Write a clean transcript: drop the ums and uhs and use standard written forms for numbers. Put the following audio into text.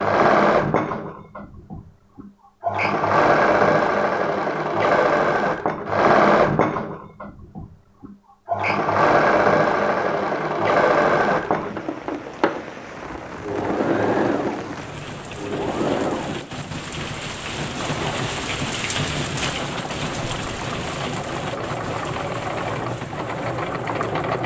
(no speech)